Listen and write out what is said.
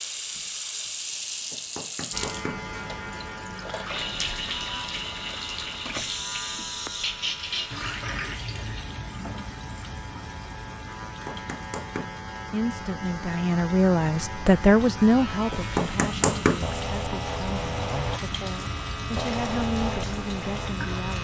Instantly, Diana realized that there was no help or compassion to be expected from her before, and she had no means of even guessing reality.